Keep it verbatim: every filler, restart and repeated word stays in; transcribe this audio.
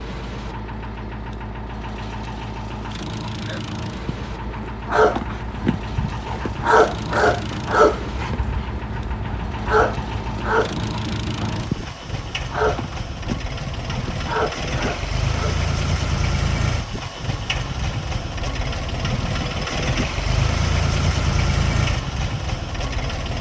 (no speech)